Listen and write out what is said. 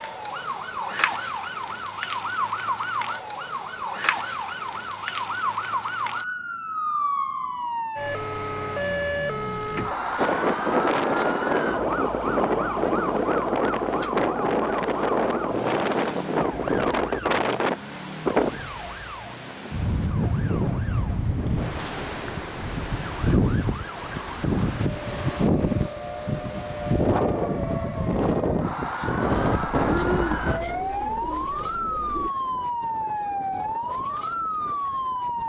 (no speech)